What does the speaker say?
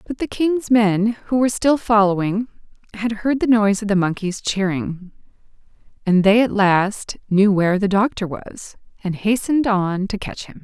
But the king's men, who were still following, had heard the noise of the monkeys cheering, and they at last knew where the doctor was and hastened on to catch him.